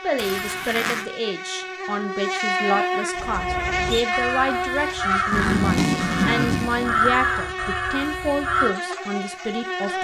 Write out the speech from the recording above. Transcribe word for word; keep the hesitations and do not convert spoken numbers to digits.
Billy, the spirit of the age, on which his lot was cast, gave the right direction to his mind, and his mind reacted with tenfold force on the spirit of